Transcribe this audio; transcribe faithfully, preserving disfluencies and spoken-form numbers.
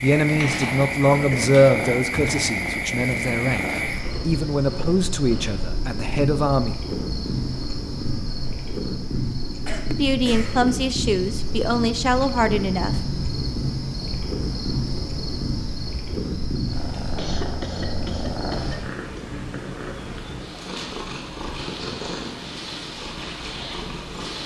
The enemies did not long observe those courtesies which men of their rank, even when opposed to each other at the head of army. Beauty in clumsy shoes, be only shallow-hearted enough.